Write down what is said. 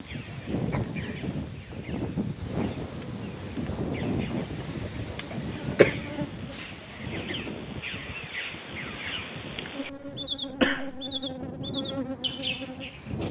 (no speech)